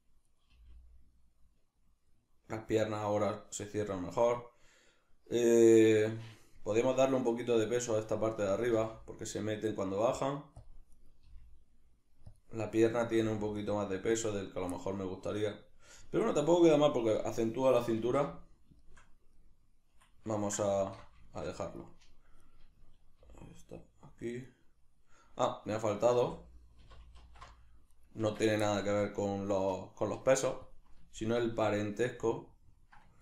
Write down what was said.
Las piernas ahora se cierran mejor. Podemos darle un poquito de peso a esta parte de arriba porque se meten cuando bajan. La pierna tiene un poquito más de peso del que a lo mejor me gustaría. Pero bueno, tampoco queda mal porque acentúa la cintura. Vamos a dejarlo. Ahí está, aquí. Ah, me ha faltado. No tiene nada que ver con los pesos, sino el parentesco